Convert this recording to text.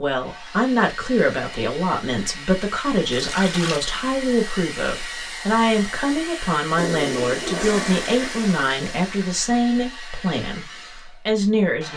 Well, I'm not clear about the allotments, but the cottages I do most highly approve of, and I am coming upon my landlord to build me 8 or 9 after the same plan, as near as